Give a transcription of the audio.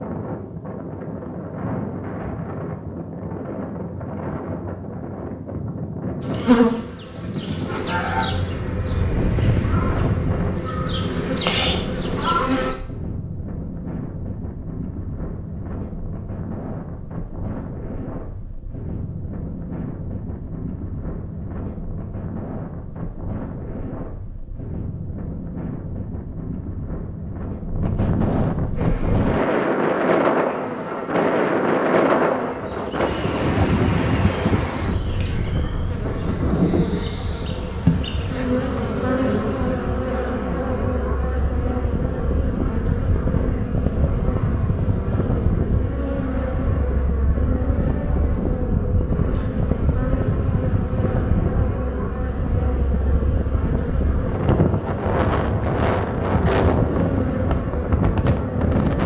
(no speech)